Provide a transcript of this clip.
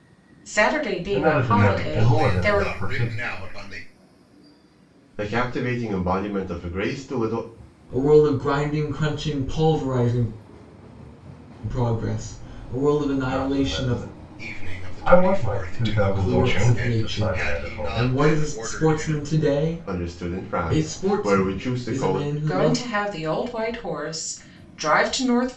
Saturday being a holiday, there were... A captivating embodiment of a graceful little... A world of grinding, crunching, pulverizing progress. A world of annihilation of... I want my 2000 nature. And what is a sportsman today? Understood in France, where we choose to call it... Going to have the old white horse drive to North